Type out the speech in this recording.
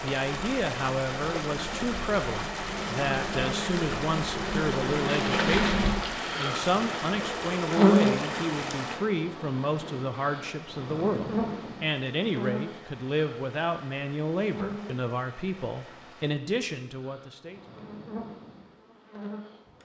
The idea, however, was too prevalent that as soon as one secured a little education, in some unexplainable way he would be free from most of the hardships of the world, and at any rate could live without manual labor of our people, in addition to what the states put.